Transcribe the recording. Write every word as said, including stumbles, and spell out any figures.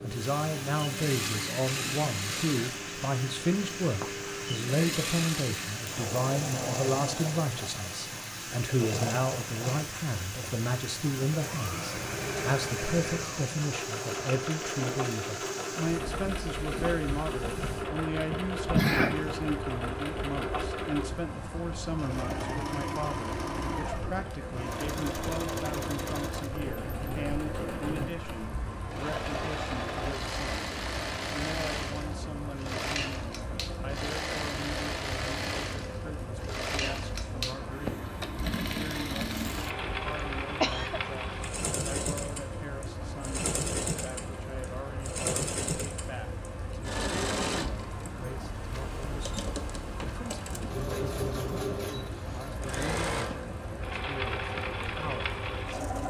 and his eye now gazes on one who, by his finished work, has laid the foundation of divine and everlasting righteousness, and who is now at the right hand of the Majesty in the heavens, as the perfect definition of every true believer. My expenses were very moderate, only I used up the year's income in eight months, and spent the four summer months with my father, which practically gave me twelve thousand francs a year, and, in addition, a reputation of good son. And now I won some money in payments. I therefore immediately went over the presents which he asked for Marguerite, very much hardly over that I saw that Paris assigned me to take back which I had already agreed to take back.